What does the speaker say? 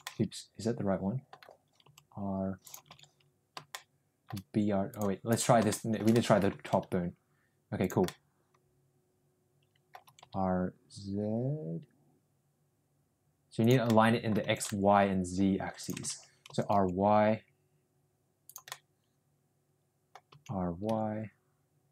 Oops, is that the right one? RBR. Oh wait, let's try this. We need to try the top bone. Okay, cool. RZ. So you need to align it in the X, Y, and Z axes. So RY, RY,